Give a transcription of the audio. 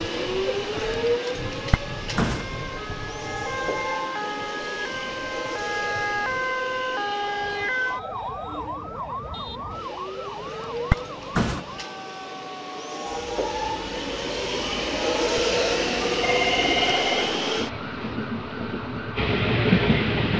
(no speech)